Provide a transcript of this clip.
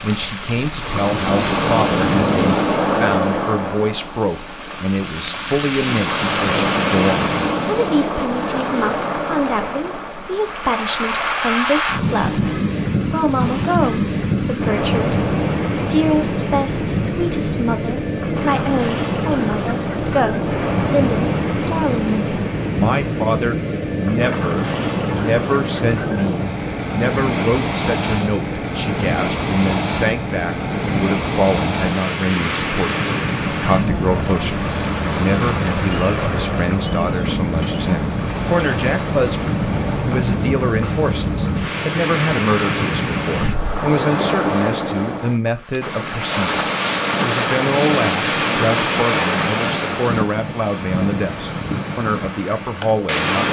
When she came to tell how her father had been found, her voice broke, and it was fully a minute before she could go on. One of these penalties must, undoubtedly, be his banishment from this club. "Go, mamma, go," said Gertrude. "Dearest, best, sweetest mother, my own mother, go. Linda, darling Linda." "My father never sent me, never wrote such a note," she gasped, and then sank back and would have fallen had not Raymond supported her, caught the girl closer. Never had he loved his friend's daughter so much as now. Coroner Jack Husband, who was a dealer in horses, had never had a murder case before, and was uncertain as to the method of procedure. There was a general laugh throughout the courtroom, at which the coroner rapped loudly on the desk. The corner of the upper hallway, not